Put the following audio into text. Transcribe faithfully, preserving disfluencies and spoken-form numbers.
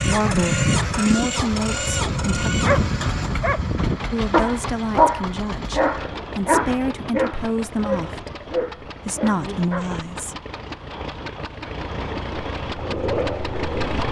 warble, immortal notes and touch, who of those delights can judge, and spare to interpose them oft, is not unwise.